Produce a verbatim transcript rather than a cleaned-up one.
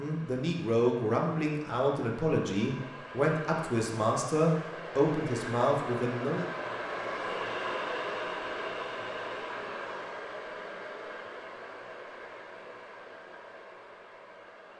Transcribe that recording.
The Negro, grumbling out an apology, went up to his master, opened his mouth with a no